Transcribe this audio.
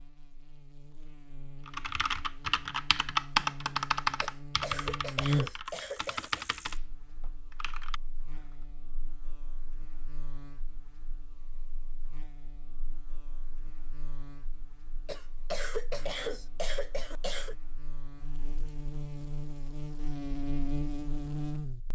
(no speech)